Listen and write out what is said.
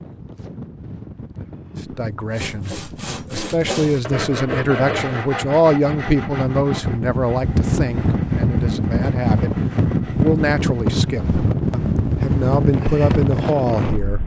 digression, especially as this is an introduction which all young people and those who never like to think, and it is a bad habit, will naturally skip. Have now been put up in the hall here.